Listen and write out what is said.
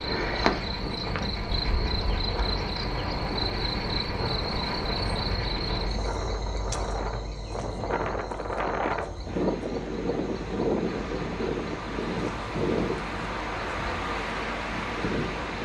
(no speech)